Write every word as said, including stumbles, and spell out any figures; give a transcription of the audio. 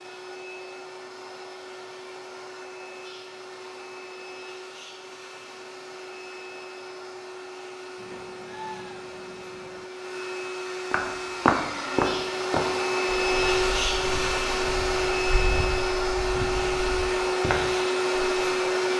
(no speech)